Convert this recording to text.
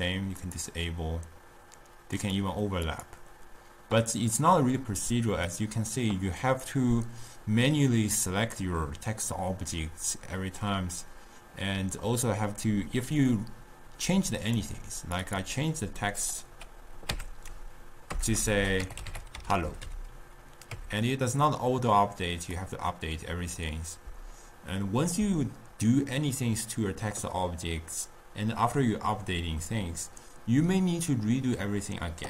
same, you can disable. They can even overlap. But it's not really procedural. As you can see, you have to manually select your text objects every time, and also have to, if you change anything, like I change the text to say hello, and it does not auto update, you have to update everything. And once you do anything to your text objects, and after you're updating things, you may need to redo everything again.